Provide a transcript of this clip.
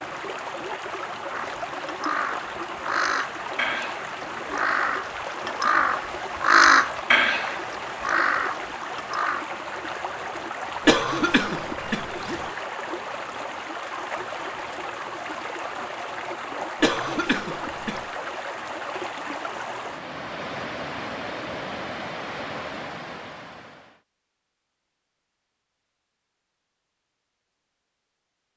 (no speech)